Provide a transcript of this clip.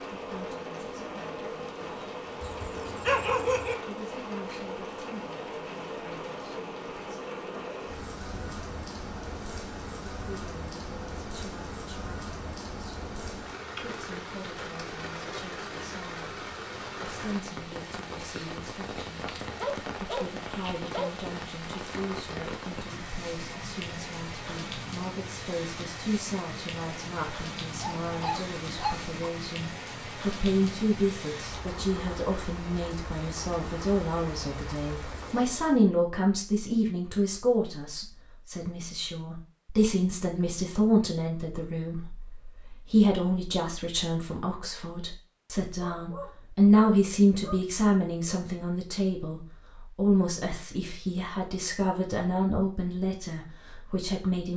Apologize for interrupting. It is a initiative team where ideas share instead of figuring ways to attract answers. Critical poetry is a cheerful song, ostensibly to receive instruction, but with a private injunction to freeze her or to compose as soon as might be. Margaret's face was too sad to lighten up and smile at all this preparation for paying 2 visits that she had often made by herself at all hours of the day. "My son-in-law comes this evening to escort us," said Mrs. Shaw. This instant Mr. Thornton entered the room. He had only just returned from Oxford, sat down, and now he seemed to be examining something on the table, almost as if he had discovered an unopened letter which had made